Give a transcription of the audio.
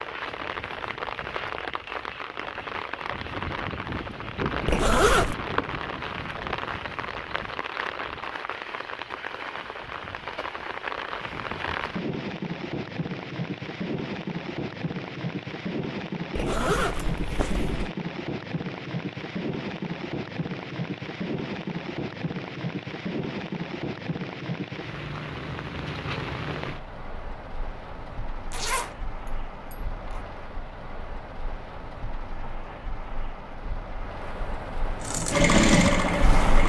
(no speech)